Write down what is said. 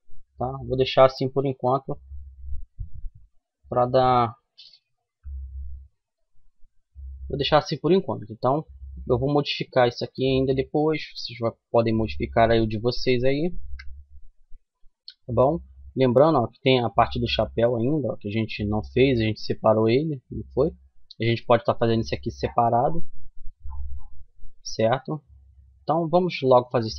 tá? Vou deixar assim por enquanto para dar. Vou deixar assim por enquanto. Então eu vou modificar isso aqui ainda depois. Vocês podem modificar aí o de vocês aí, tá bom? Lembrando, ó, que tem a parte do chapéu ainda, ó, que a gente não fez, a gente separou ele, não foi? A gente pode estar fazendo isso aqui separado, certo? Então vamos logo fazer isso